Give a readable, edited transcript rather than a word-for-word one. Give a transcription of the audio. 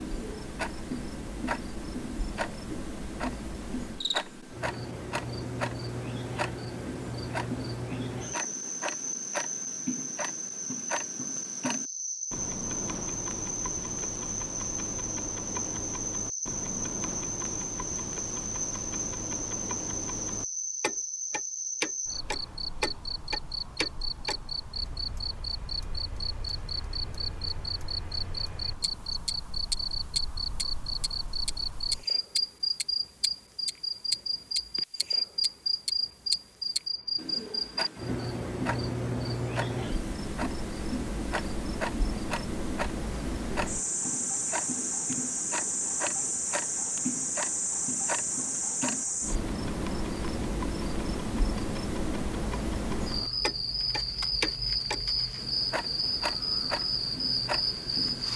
(no speech)